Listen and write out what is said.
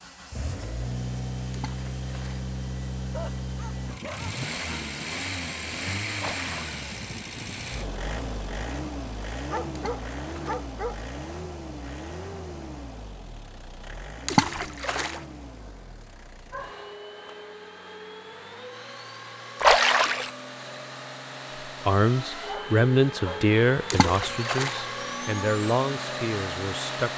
Arms, remnants of deer and ostriches, and their long spears were stuck